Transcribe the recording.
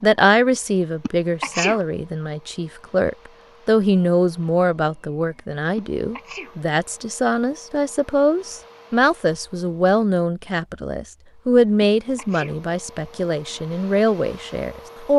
that I receive a bigger salary than my chief clerk, though he knows more about the work than I do. That's dishonest, I suppose? Malthus was a well-known capitalist who had made his money by speculation in railway shares, or